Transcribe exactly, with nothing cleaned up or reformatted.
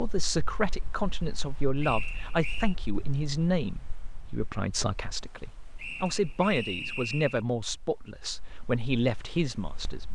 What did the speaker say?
For the Socratic continence of your love, I thank you in his name, he replied sarcastically. Alcibiades was never more spotless when he left his master's